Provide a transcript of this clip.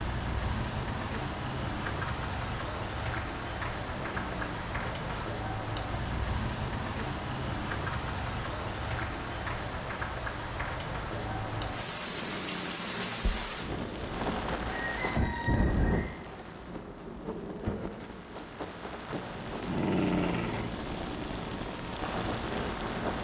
(no speech)